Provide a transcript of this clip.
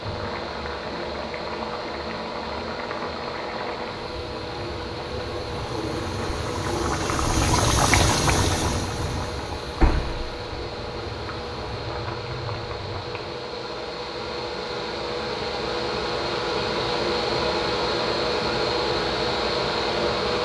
(no speech)